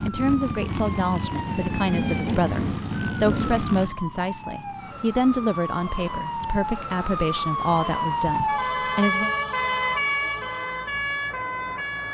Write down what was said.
in terms of grateful acknowledgement for the kindness of his brother, though expressed most concisely. He then delivered on paper his perfect approbation of all that was done, and his